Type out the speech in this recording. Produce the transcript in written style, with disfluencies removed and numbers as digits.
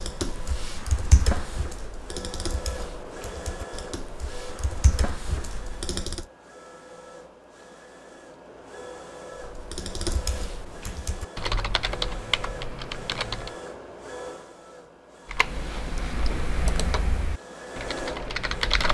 (no speech)